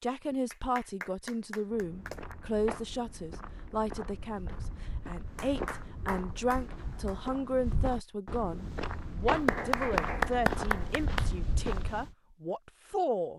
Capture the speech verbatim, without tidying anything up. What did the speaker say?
Jack and his party got into the room, closed the shutters, lighted the candles, and ate and drank till hunger and thirst were gone. One divil and thirteen imps, you tinker! What for?